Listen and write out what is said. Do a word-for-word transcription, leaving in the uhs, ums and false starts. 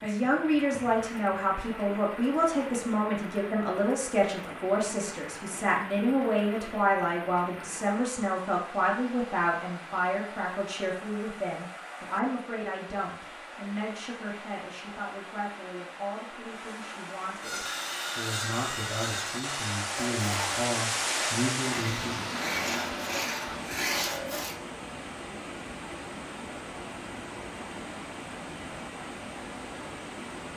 As young readers like to know how people look, we will take this moment to give them a little sketch of the four sisters who sat knitting away in the twilight while the December snow fell quietly without and the fire crackled cheerfully within. But I'm afraid I don't. And Meg shook her head as she thought regretfully of all the pretty things she wanted. It was not without a deepening feeling of awe, mingled with pity.